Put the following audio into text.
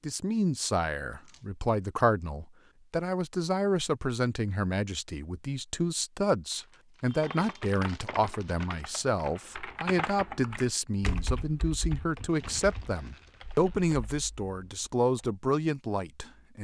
"This means, sire," replied the cardinal, "that I was desirous of presenting Her Majesty with these 2 studs, and that, not daring to offer them myself, I adopted this means of inducing her to accept them." The opening of this door disclosed a brilliant light,